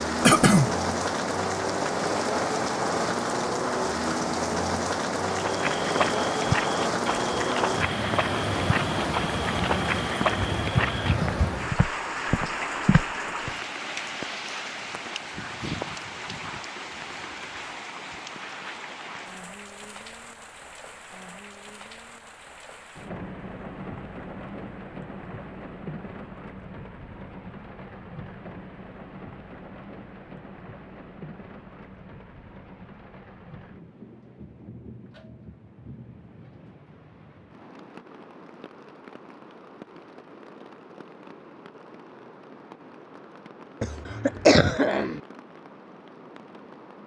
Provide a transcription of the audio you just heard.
(no speech)